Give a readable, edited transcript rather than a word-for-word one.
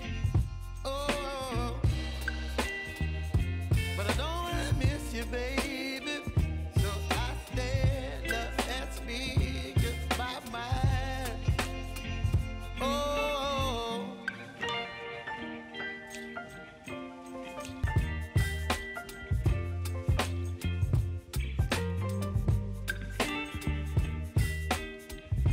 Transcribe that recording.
Oh, but I don't wanna miss you, baby. So I stand up and speak my mind. Oh,